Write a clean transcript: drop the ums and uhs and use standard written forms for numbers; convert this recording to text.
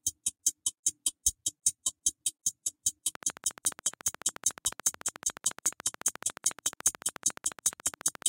(no speech)